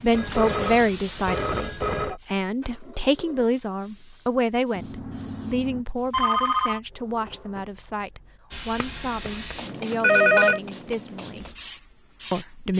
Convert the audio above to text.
Ben spoke very decidedly, and, taking Billy's arm, away they went, leaving poor Bob and Sanch to watch them out of sight, one sobbing, the other whining dismally.